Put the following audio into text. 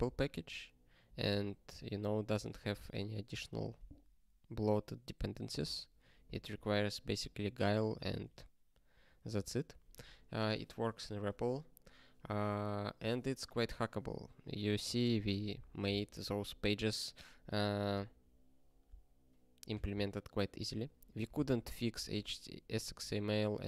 REPL package, and doesn't have any additional bloated dependencies. It requires basically Guile, and that's it. It works in REPL, and it's quite hackable. You see, we made those pages implemented quite easily. We couldn't fix SXML